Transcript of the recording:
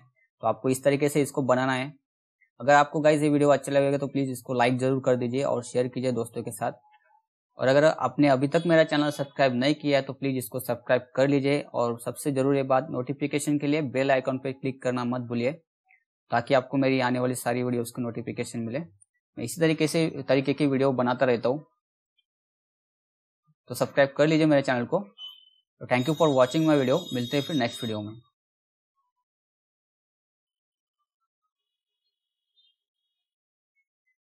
तो आपको इस तरीके से इसको बनाना है। अगर आपको गाइस ये वीडियो अच्छा लगेगा तो प्लीज इसको लाइक जरूर कर दीजिए और शेयर कीजिए दोस्तों के साथ। और अगर आपने अभी तक मेरा चैनल सब्सक्राइब नहीं किया है तो प्लीज इसको सब्सक्राइब कर लीजिए और सबसे जरूरी बात, नोटिफिकेशन के लिए बेल आइकन पे क्लिक करना मत भूलिए ताकि आपको मेरी आने वाली सारी वीडियोस की नोटिफिकेशन मिले। मैं इसी तरीके की वीडियो बनाता रहता हूँ, तो सब्सक्राइब कर लीजिए मेरे चैनल को। तो thank you for watching my video. मिलते हैं फिर नेक्स्ट वीडियो में।